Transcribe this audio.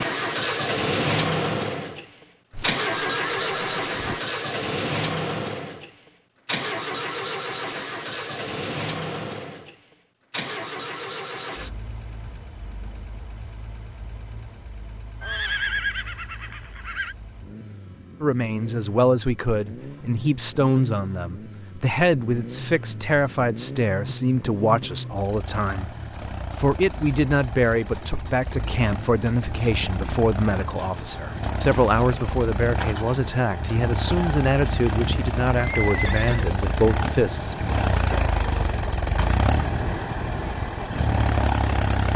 Remains as well as we could, and heaped stones on them. The head, with its fixed, terrified stare, seemed to watch us all the time. For it we did not bury, but took back to camp for identification before the medical officer. Several hours before the barricade was attacked, he had assumed an attitude which he did not afterwards abandon, with both fists.